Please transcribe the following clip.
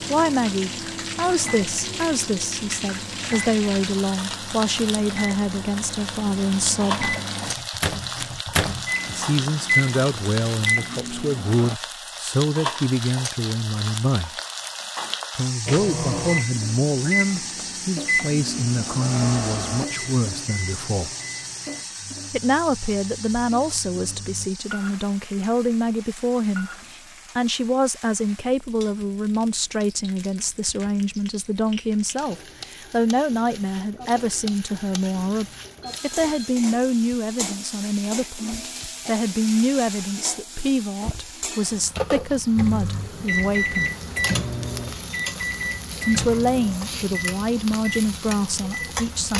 "Why, Maggie, how's this, he said, as they rode along, while she laid her head against her father and sobbed. The seasons turned out well and the crops were good, so that he began to earn money by. And though Pahom had more land, his place in the economy was much worse than before. It now appeared that the man also was to be seated on the donkey, holding Maggie before him, and she was as incapable of remonstrating against this arrangement as the donkey himself, though no nightmare had ever seemed to her more horrible. If there had been no new evidence on any other point, there had been new evidence that Pivart was as thick as mud with Wakem. Into a lane with a wide margin of grass on each side